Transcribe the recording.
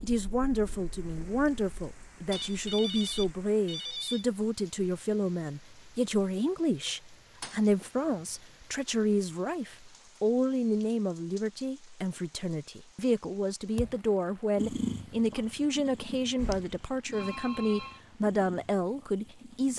It is wonderful to me, wonderful, that you should all be so brave, so devoted to your fellow man, yet you're English. And in France, treachery is rife, all in the name of liberty and fraternity. The vehicle was to be at the door when, in the confusion occasioned by the departure of the company, Madame L. could easily